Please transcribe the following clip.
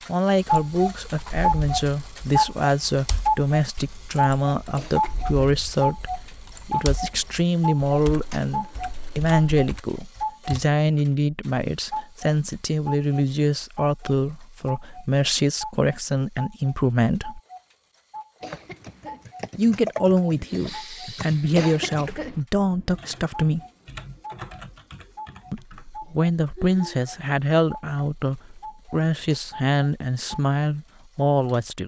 Unlike her books of adventure, this was a domestic drama of the purest sort. It was extremely moral and evangelical, designed indeed by its sensitively religious author for Mercy's correction and improvement. You get along with you and behave yourself. Don't talk stuff to me. When the princess had held out a gracious hand and smiled, all was still.